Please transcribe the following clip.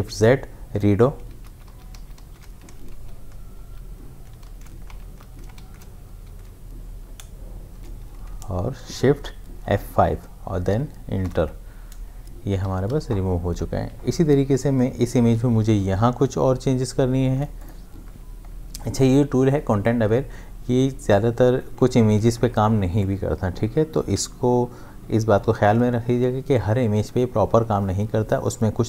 Z redo, और Shift F5 और then inter. ये हमारे पास रिमूव हो चुका है। इसी तरीके से मैं इस इमेज में मुझे यहाँ कुछ और चेंजेस करनी है। अच्छा, ये टूल है कंटेंट अवेयर, ये ज़्यादातर कुछ इमेजेस पे काम नहीं भी करता, ठीक है। तो इसको इस बात को ख्याल में रखिएगा कि हर इमेज पे प्रॉपर काम नहीं करता, उसमें कुछ